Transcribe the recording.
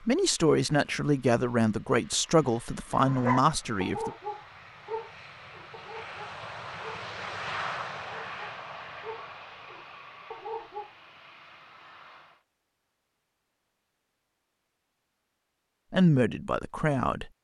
Many stories naturally gather round the great struggle for the final mastery of the and murdered by the crowd.